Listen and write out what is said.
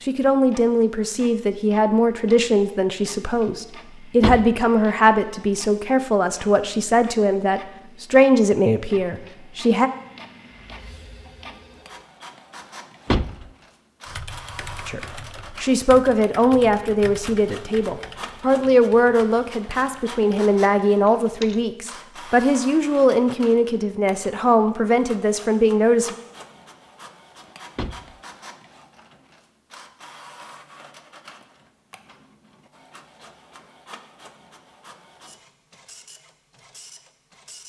She could only dimly perceive that he had more traditions than she supposed. It had become her habit to be so careful as to what she said to him that, strange as it may appear, she had She spoke of it only after they were seated at table. Hardly a word or look had passed between him and Maggie in all the 3 weeks, but his usual incommunicativeness at home prevented this from being noticed.